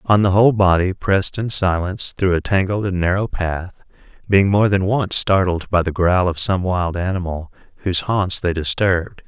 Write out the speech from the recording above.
On the whole body pressed in silence through a tangled and narrow path, being more than once startled by the growl of some wild animal whose haunts they disturbed,